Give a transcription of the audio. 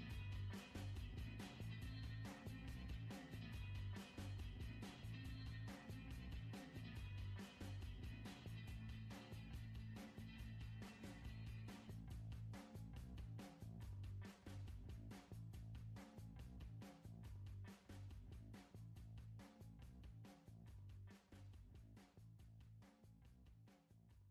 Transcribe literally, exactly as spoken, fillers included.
(no speech)